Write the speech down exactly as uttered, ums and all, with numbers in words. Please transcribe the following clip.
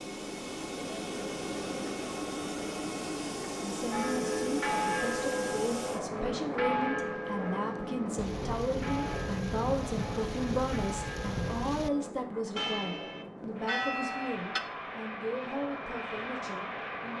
Special raiment and napkins and toweling and bowls and perfume burners and all else that was required in the back of his room, and gave her with her furniture in